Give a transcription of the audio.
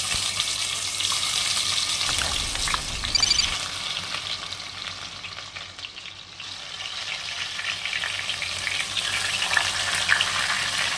(no speech)